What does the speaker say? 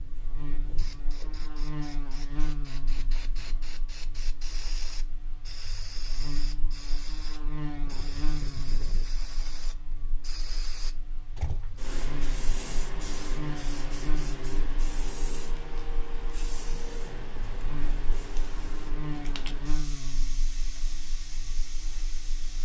(no speech)